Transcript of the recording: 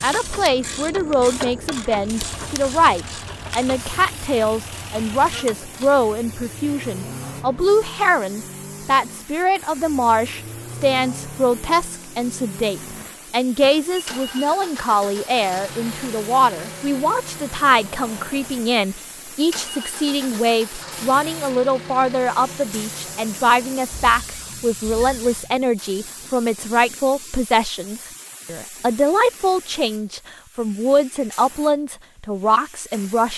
at a place where the road makes a bend to the right, and the cattails and rushes grow in profusion. A blue heron, that spirit of the marsh, stands grotesque and sedate, and gazes with melancholy air into the water. We watch the tide come creeping in, each succeeding wave running a little farther up the beach and driving us back with relentless energy from its rightful possessions. A delightful change from woods and uplands to rocks and rushes.